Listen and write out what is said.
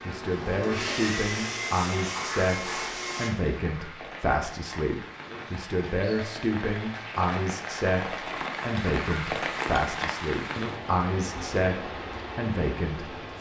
He stood there, stooping, eyes set and vacant, fast asleep. He stood there, stooping, eyes set and vacant, fast asleep. Eyes set and vacant,